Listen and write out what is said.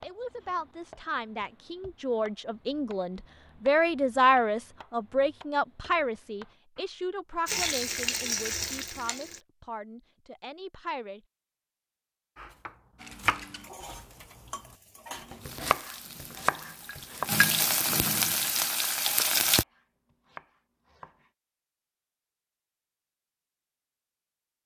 It was about this time that King George of England, very desirous of breaking up piracy, issued a proclamation in which he promised pardon to any pirate